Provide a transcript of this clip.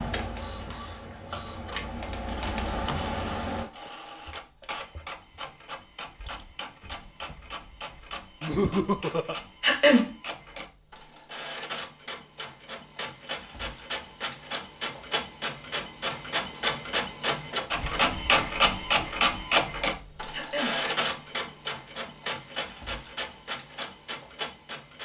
(no speech)